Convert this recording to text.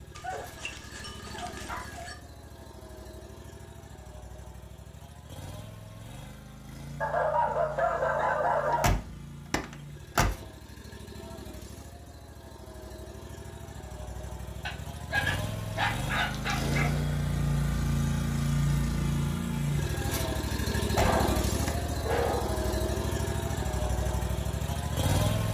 (no speech)